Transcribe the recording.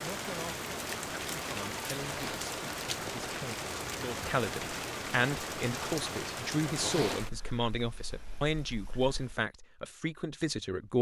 Lord Caledon, and, in the course of it, drew his sword on his commanding officer. Iron Duke was, in fact, a frequent visitor at